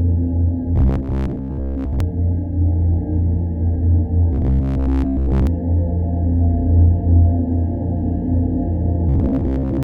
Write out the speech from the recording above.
(no speech)